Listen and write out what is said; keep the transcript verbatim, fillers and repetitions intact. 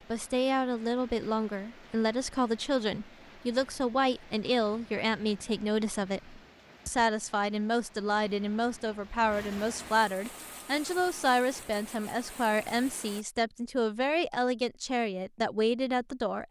But stay out a little bit longer, and let us call the children. You look so white and ill, your aunt may take notice of it." Satisfied and most delighted and most overpowered and most flattered, Angelo Cyrus Bantam Esquire M C stepped into a very elegant chariot that waited at the door